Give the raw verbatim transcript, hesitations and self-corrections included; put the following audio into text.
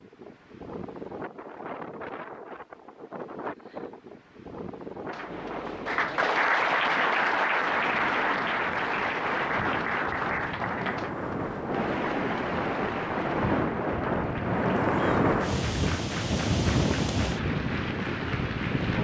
(no speech)